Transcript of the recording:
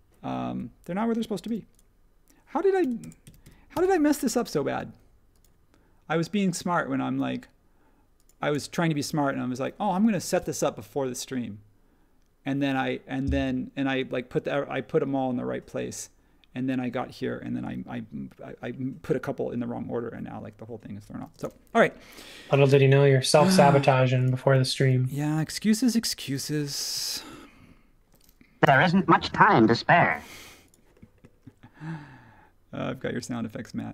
They're not where they're supposed to be. How did I mess this up so bad? I was being smart when I was trying to be smart, and I was like, oh, I'm going to set this up before the stream. And then I put them all in the right place. And then I got here, and then I put a couple in the wrong order, and now like the whole thing is thrown off. So, all right. Little did you know you're self-sabotaging before the stream. Yeah, excuses. There isn't much time to spare. I've got your sound effects, Matt.